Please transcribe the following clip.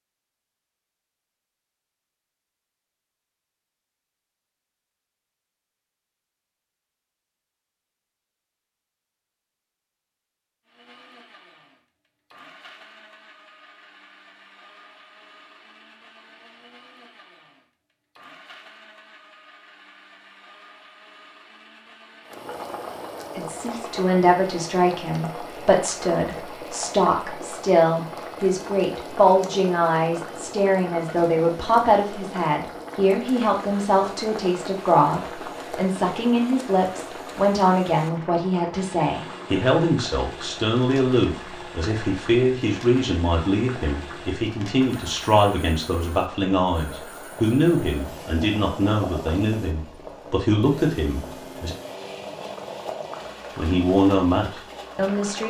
and ceased to endeavor to strike him, but stood, stock still, his great bulging eyes staring as though they would pop out of his head. Here he helped himself to a taste of grog, and sucking in his lips, went on again with what he had to say. He held himself sternly aloof, as if he feared his reason might leave him if he continued to strive against those baffling eyes, who knew him and did not know that they knew him, but who looked at him as when he wore no mask. On the street